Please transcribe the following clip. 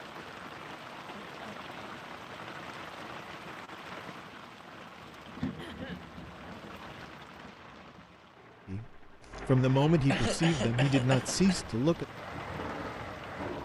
From the moment he perceived them, he did not cease to look at them.